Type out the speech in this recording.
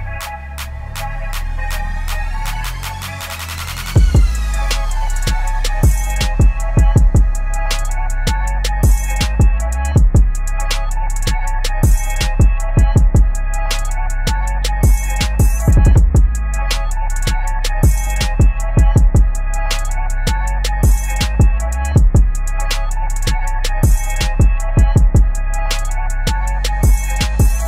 (no speech)